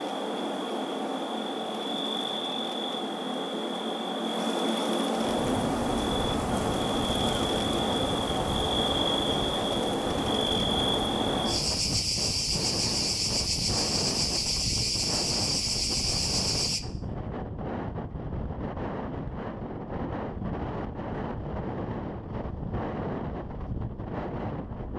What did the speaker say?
(no speech)